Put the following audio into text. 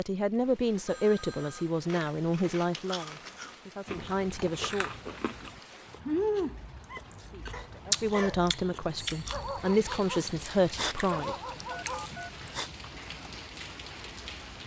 But he had never been so irritable as he was now in all his life long. He felt inclined to give a short speech to everyone that asked him a question, and this consciousness hurt his pride.